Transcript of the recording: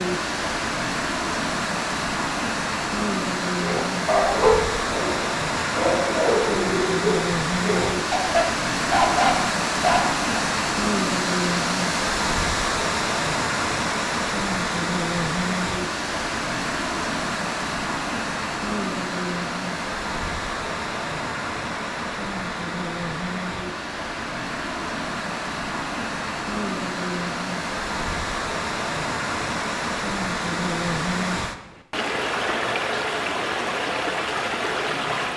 (no speech)